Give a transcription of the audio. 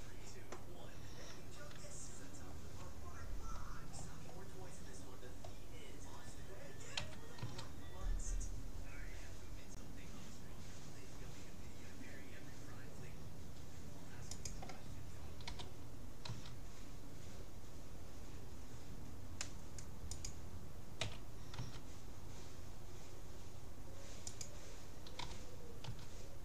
(no speech)